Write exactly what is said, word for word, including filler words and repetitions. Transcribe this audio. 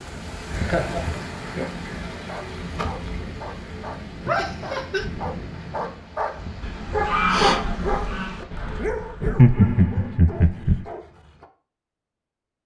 (no speech)